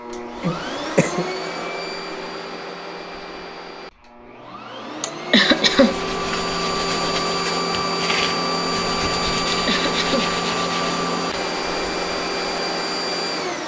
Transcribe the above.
(no speech)